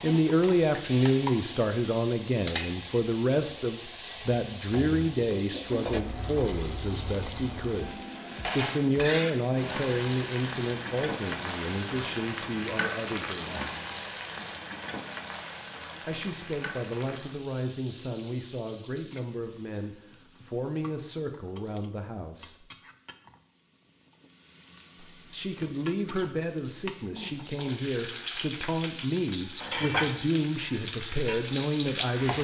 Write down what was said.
In the early afternoon we started on again, and for the rest of that dreary day struggled forwards as best we could, the Signor and I carrying the Infinite alternately in addition to our other burdens. As she spoke, by the light of the rising sun, we saw a great number of men forming a circle round the house. She could leave her bed of sickness. She came here to taunt me with the doom she had prepared, knowing that I was